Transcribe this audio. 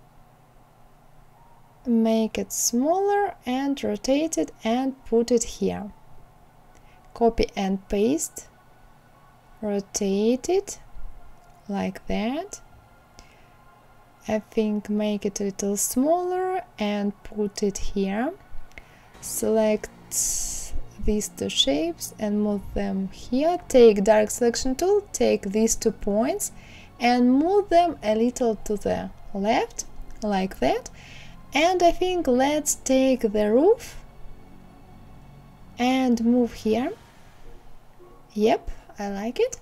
Make it smaller and rotate it and put it here. Copy and paste, rotate it like that. I think make it a little smaller and put it here. Select these two shapes and move them here. Take direct selection tool, take these 2 points and move them a little to the left, like that. And I think let's take the roof and move here. Yep, I like it.